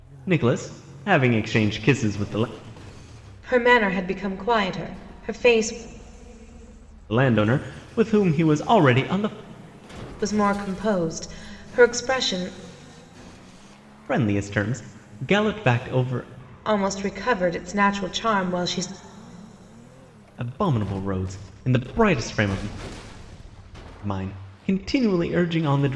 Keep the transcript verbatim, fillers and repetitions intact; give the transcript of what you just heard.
Nicholas, having exchanged kisses with the la- Her manner had become quieter. Her face... The landowner, with whom he was already on the... was more composed. Her expression... friendliest terms, galloped back over... almost recovered its natural charm while she's... abominable roads, in the brightest frame of mind, continually urging on the